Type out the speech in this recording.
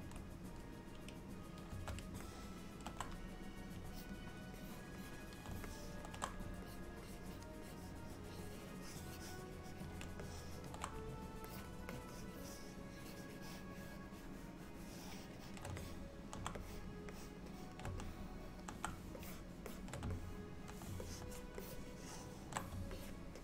(no speech)